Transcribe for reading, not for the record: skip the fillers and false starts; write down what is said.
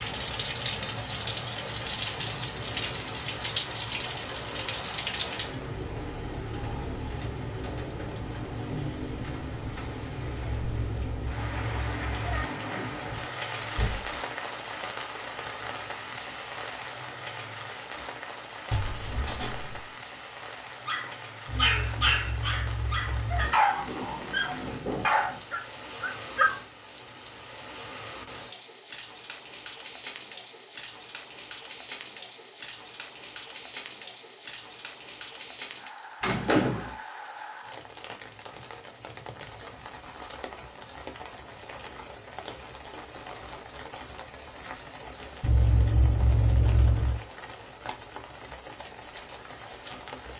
(no speech)